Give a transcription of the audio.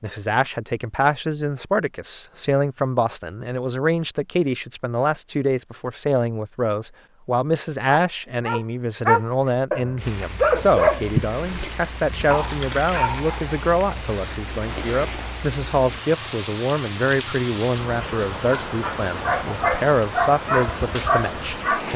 Mrs. Ashe had taken passage in the Spartacus, sailing from Boston, and it was arranged that Katie should spend the last 2 days before sailing with Rose, while Mrs. Ashe and Amy visited an old aunt in Hingham. So, Katie, darling, cast that shadow from your brow and look as a girl ought to look who's going to Europe. Mrs. Hall's gift was a warm and very pretty woolen wrapper of dark blue flannel, with a pair of soft-knitted slippers to match.